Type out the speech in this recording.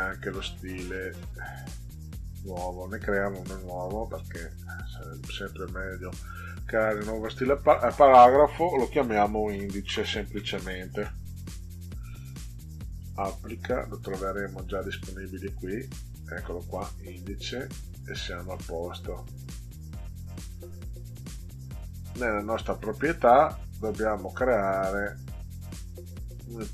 anche lo stile nuovo, ne creano uno nuovo perché sarebbe sempre meglio creare un nuovo stile a paragrafo. Lo chiamiamo indice semplicemente. Applica, lo troveremo già disponibile qui, eccolo qua, indice, e siamo a posto. Nella nostra proprietà dobbiamo creare